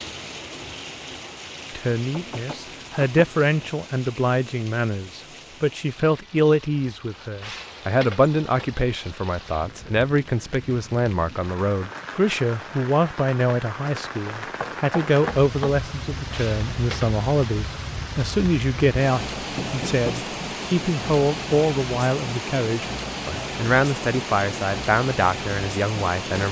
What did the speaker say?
Her neatness, her deferential and obliging manners, but she felt ill at ease with her. I had abundant occupation for my thoughts in every conspicuous landmark on the road. Grisha, who was by now at a high school, had to go over the lessons of the term in the summer holidays. As soon as you get out, he said, keeping hold all the while of the carriage, and round the steady fireside found the doctor and his young wife and her